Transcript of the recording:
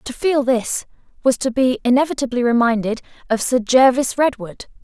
To feel this was to be inevitably reminded of Sir Gervas Redwood,